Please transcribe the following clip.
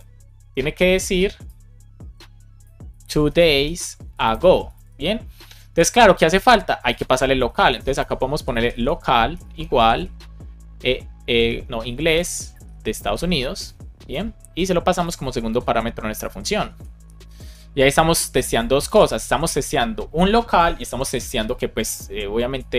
tiene que decir 2 days ago. Bien. Entonces, claro, ¿qué hace falta? Hay que pasarle local. Entonces, acá podemos ponerle local igual, inglés de Estados Unidos. Bien. Y se lo pasamos como segundo parámetro a nuestra función. Y ahí estamos testeando dos cosas. Estamos testeando un local y estamos testeando que, pues, obviamente